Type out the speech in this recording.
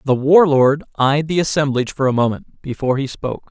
The warlord eyed the assemblage for a moment before he spoke.